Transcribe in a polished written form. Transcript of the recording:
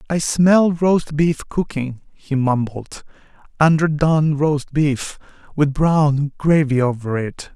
"I smell roast beef cooking," he mumbled. "Underdone roast beef, with brown gravy over it."